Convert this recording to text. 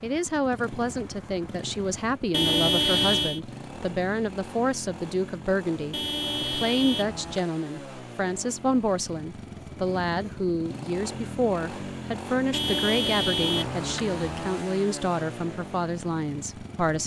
It is, however, pleasant to think that she was happy in the love of her husband, the Baron of the Forests of the Duke of Burgundy, the plain Dutch gentleman, Francis von Borselen, the lad who, years before, had furnished the grey gabardine that had shielded Count William's daughter from her father's lions.